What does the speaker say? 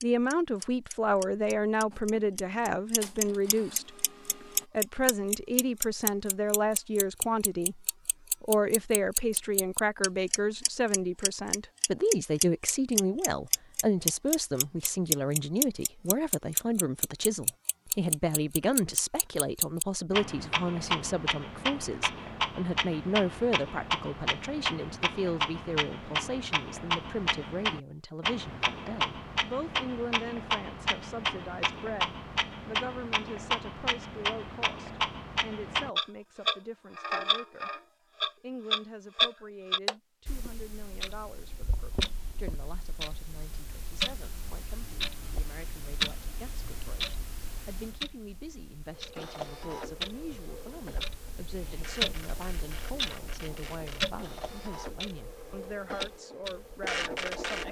The amount of wheat flour they are now permitted to have has been reduced. At present, 80% of their last year's quantity, or if they are pastry and cracker bakers, 70%. But these they do exceedingly well, and intersperse them with singular ingenuity wherever they find room for the chisel. He had barely begun to speculate on the possibilities of harnessing subatomic forces, and had made no further practical penetration into the field of ethereal pulsations than the primitive radio and television of that day. Both England and France have subsidized bread. The government has set a price below cost, and itself makes up the difference to the baker. England has appropriated $200 million for the purpose. During the latter part of 1927, my company, the American Radioactive Gas Corporation, had been keeping me busy investigating reports of unusual phenomena observed in certain abandoned coal mines near the Wyoming Valley in Pennsylvania. And their hearts, or rather their stomachs,